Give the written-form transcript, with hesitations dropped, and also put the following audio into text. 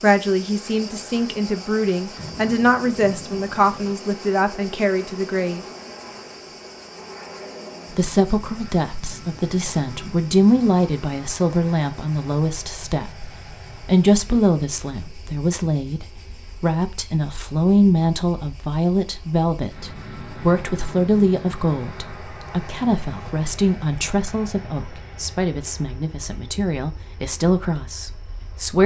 Gradually he seemed to sink into brooding, and did not resist when the coffin was lifted up and carried to the grave. The sepulchral depths of the descent were dimly lighted by a silver lamp on the lowest step, and just below this lamp there was laid, wrapped in a flowing mantle of violet velvet, worked with fleur-de-lis of gold, a catafalque resting on trestles of oak. In spite of its magnificent material, is still a cross. Swear